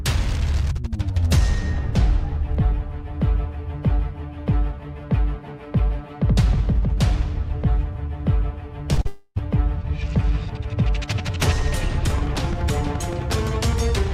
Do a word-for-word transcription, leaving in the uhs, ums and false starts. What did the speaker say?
(no speech)